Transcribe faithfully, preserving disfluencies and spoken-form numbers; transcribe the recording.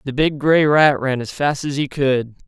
The big gray rat ran as fast as he could.